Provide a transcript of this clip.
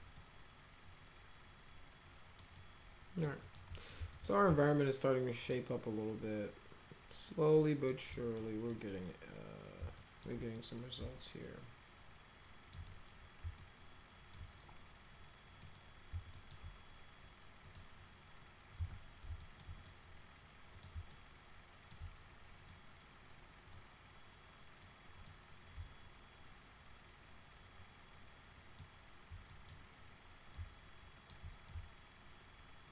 Alright, so our environment is starting to shape up a little bit. Slowly but surely, we're getting some results here.